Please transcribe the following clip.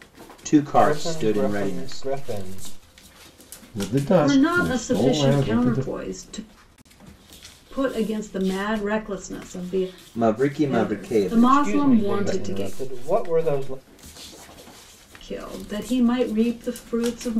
2 carts stood in readiness. Griffin. With the dust, we're not a sufficient counterpoise to put against the mad recklessness of the Mavriki. The Moslem wanted to get what were those killed, that he might reap the fruits of